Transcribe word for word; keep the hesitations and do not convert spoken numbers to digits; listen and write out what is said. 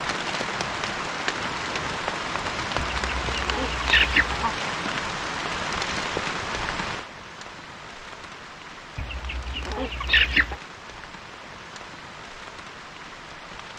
(no speech)